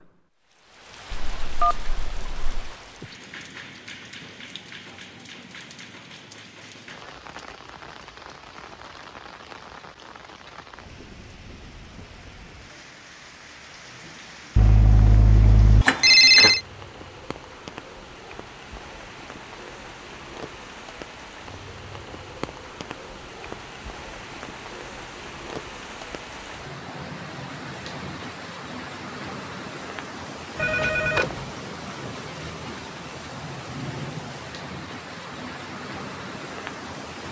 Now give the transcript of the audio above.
(no speech)